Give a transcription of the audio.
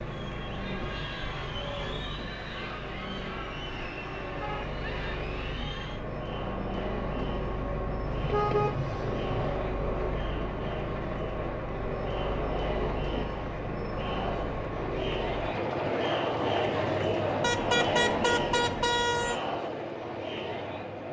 (no speech)